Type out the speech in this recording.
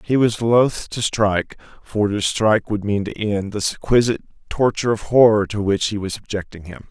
He was loath to strike, for to strike would mean to end the exquisite torture of horror to which he was subjecting him.